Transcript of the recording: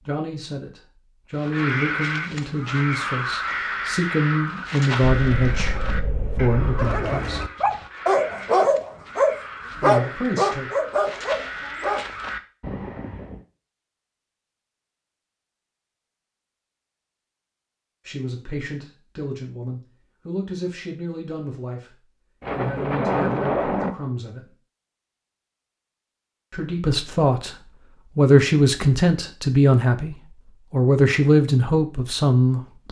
Johnny said it. Johnny looking into Jean's face, seeking in the garden hedge for an open place. Oh, please take. She was a patient, diligent woman who looked as if she had nearly done with life and had only to gather up the crumbs of it. Her deepest thought, whether she was content to be unhappy, or whether she lived in hope of some